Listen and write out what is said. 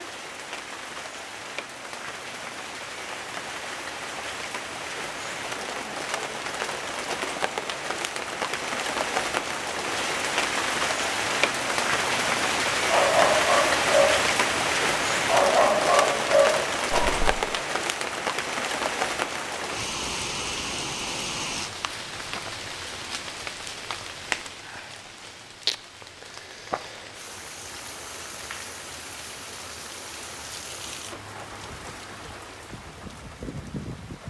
(no speech)